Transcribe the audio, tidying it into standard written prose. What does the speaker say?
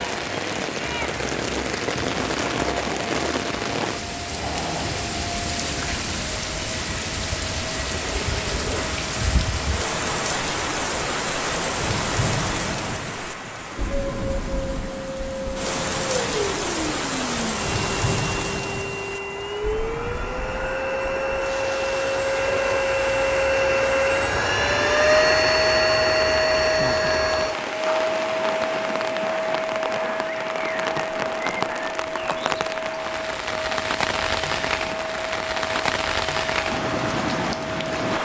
(no speech)